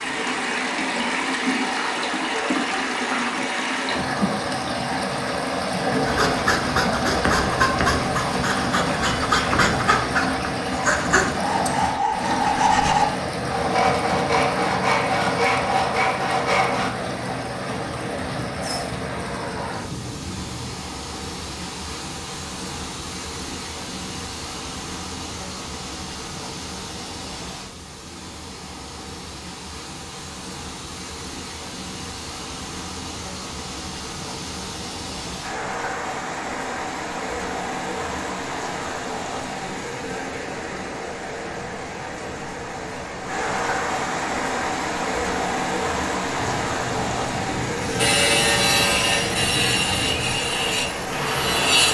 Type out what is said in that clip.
(no speech)